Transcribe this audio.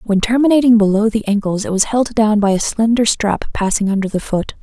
When terminating below the ankles, it was held down by a slender strap passing under the foot.